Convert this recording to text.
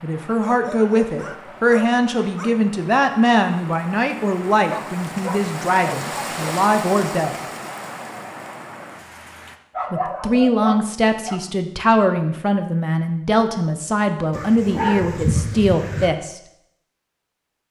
But if her heart go with it, her hand shall be given to that man who by night or light brings me this dragon, alive or dead." With 3 long steps he stood towering in front of the man and dealt him a side blow under the ear with his steel fist.